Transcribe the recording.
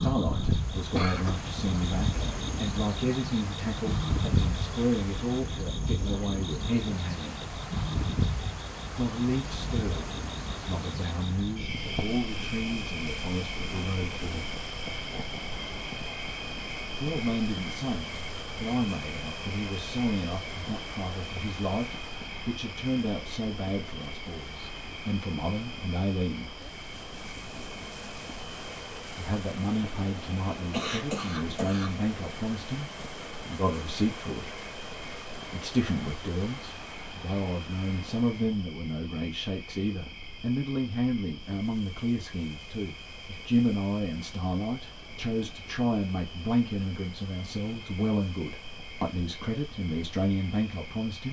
Starlight was gone over after seeing me back, and like everything he tackled had been spoiling it all or getting away with heavy handing. Not a leaf stirred, not a bough moved of all the trees in the forest of the road bore. The old man didn't say, but I made out that he was sorry enough for that part of his life which had turned out so bad for us boys, and for Mother and Aileen. He had that money paid to Martin's credit from the Australian bank I promised him, and got a receipt for it. It's different with girls, though I've known some of them that were no great shakes either, and middling handily among the clear schemes too. If Jim and I and Starlight chose to try and make blank immigrants of ourselves, well and good. Martin's credit in the Australian bank I promised him,